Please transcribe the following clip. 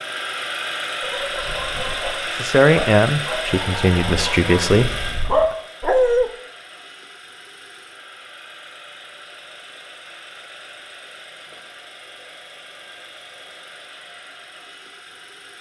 Necessary, Anne, she continued mischievously.